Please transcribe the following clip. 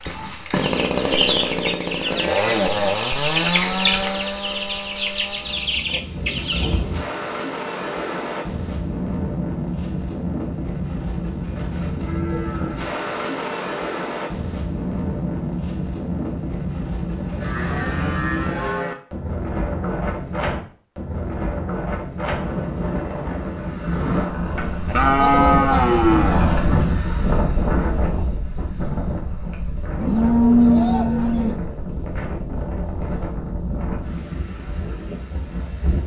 (no speech)